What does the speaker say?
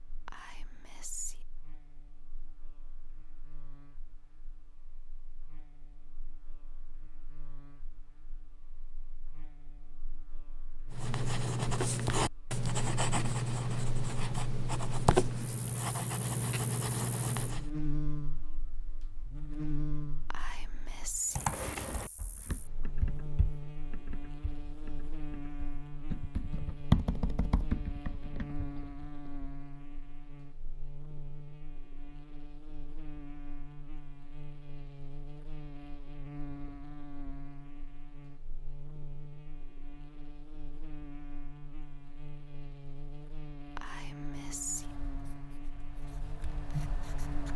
I miss you.